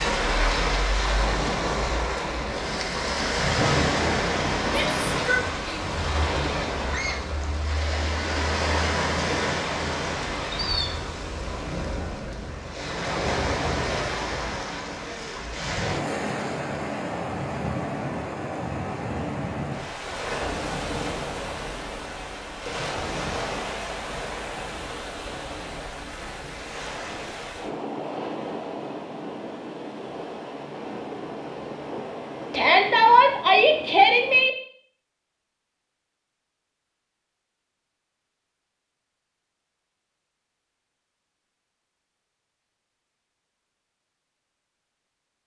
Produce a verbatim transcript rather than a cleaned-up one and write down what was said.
ten dollars? Are you kidding me?